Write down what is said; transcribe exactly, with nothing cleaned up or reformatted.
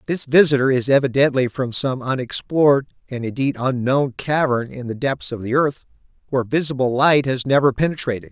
This visitor is evidently from some unexplored and indeed unknown cavern in the depths of the earth, where visible light has never penetrated.